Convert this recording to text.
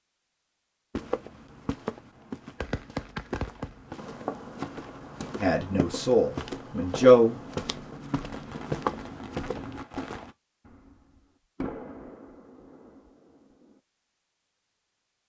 Had no soul. When Joe